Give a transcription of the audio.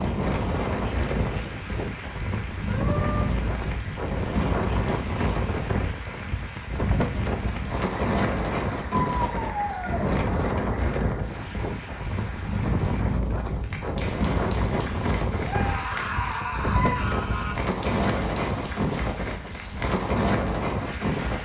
(no speech)